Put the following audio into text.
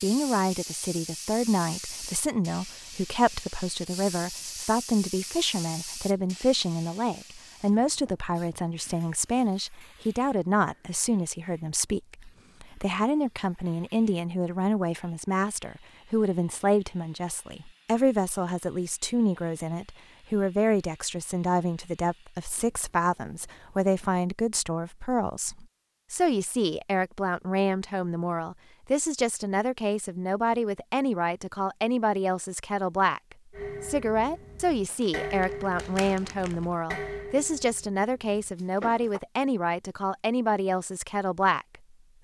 Being arrived at the city the third night, the sentinel, who kept the post of the river, thought them to be fishermen that had been fishing in the lake, and most of the pirates understanding Spanish, he doubted not as soon as he heard them speak. They had in their company an Indian who had run away from his master, who would have enslaved him unjustly. Every vessel has at least 2 Negroes in it, who are very dexterous in diving to the depth of 6 fathoms, where they find good store of pearls. So you see, Eric Blount rammed home the moral. This is just another case of nobody with any right to call anybody else's kettle black. Cigarette? So you see, Eric Blount rammed home the moral. This is just another case of nobody with any right to call anybody else's kettle black.